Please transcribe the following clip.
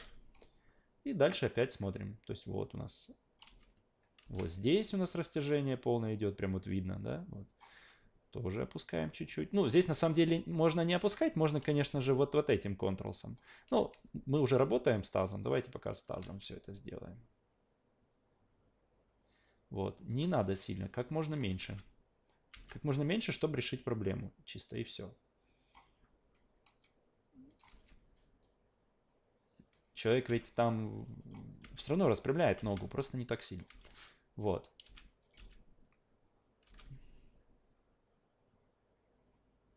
И дальше опять смотрим. То есть вот у нас, вот здесь у нас растяжение полное идет, прям вот видно, да, вот. Тоже опускаем чуть-чуть. Ну, здесь на самом деле можно не опускать, можно, конечно же, вот этим Ctrl-сом. Ну, мы уже работаем с тазом, давайте пока с тазом все это сделаем. Вот, не надо сильно, как можно меньше. Как можно меньше, чтобы решить проблему. Чисто и все. Человек ведь там все равно распрямляет ногу, просто не так сильно. Вот.